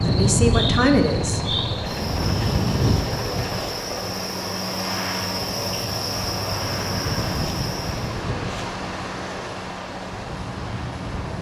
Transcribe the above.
Let me see what time it is.